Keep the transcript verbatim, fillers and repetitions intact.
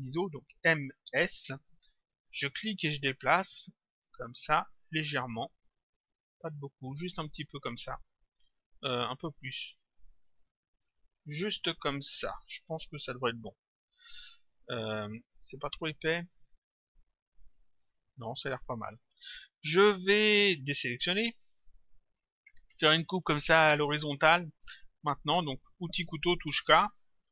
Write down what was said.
I S O, donc M S. Je clique et je déplace, comme ça, légèrement. Pas de beaucoup, juste un petit peu comme ça. Euh, un peu plus. Juste comme ça. Je pense que ça devrait être bon. Euh, c'est pas trop épais. Non, ça a l'air pas mal. Je vais désélectionner. Faire une coupe comme ça à l'horizontale. Maintenant, donc, outil couteau, touche K.